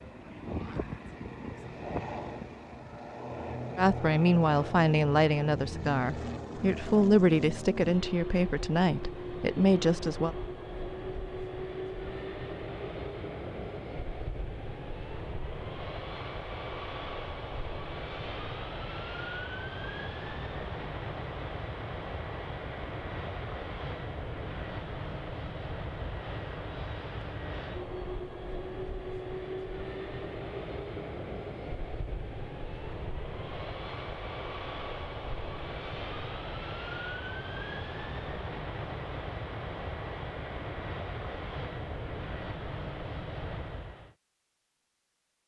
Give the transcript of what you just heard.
Rathray, meanwhile, finding and lighting another cigar. You're at full liberty to stick it into your paper tonight. It may just as well.